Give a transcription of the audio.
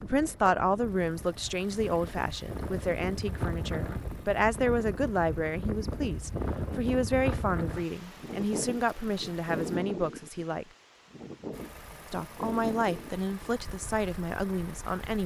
The prince thought all the rooms looked strangely old-fashioned, with their antique furniture, but as there was a good library, he was pleased, for he was very fond of reading, and he soon got permission to have as many books as he liked. Stop all my life than inflict the sight of my ugliness on anyone.